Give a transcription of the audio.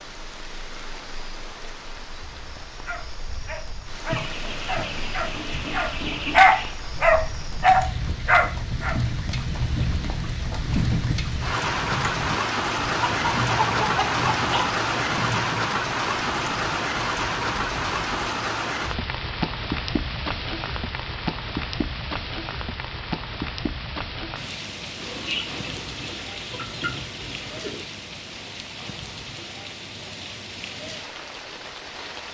(no speech)